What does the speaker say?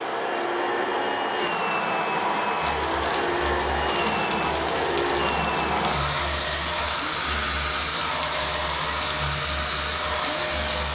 (no speech)